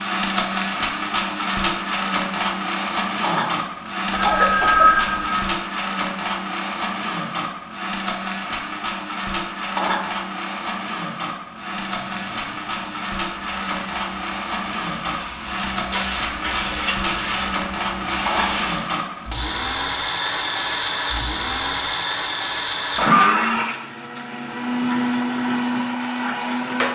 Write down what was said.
(no speech)